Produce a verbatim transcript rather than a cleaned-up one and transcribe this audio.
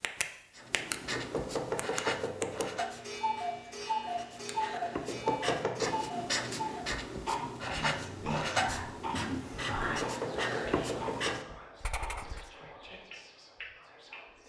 (no speech)